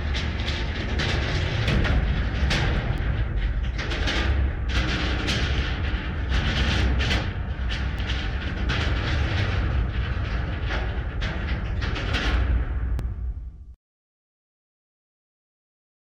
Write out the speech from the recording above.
(no speech)